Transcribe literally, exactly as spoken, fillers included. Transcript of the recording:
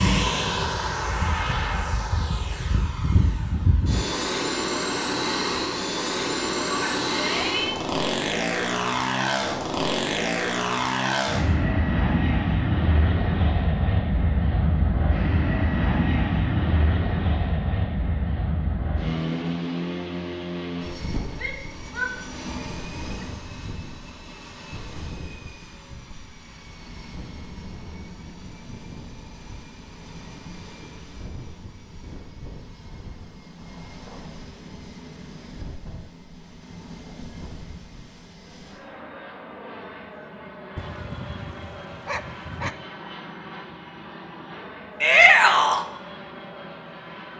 Neil!